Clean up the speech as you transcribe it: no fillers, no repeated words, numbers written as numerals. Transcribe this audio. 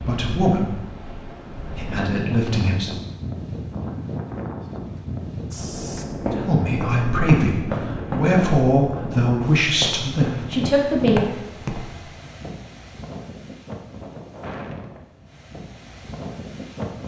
"But a woman," he added, lifting himself. "Tell me, I pray thee, wherefore thou wishest to live?" She took the baby.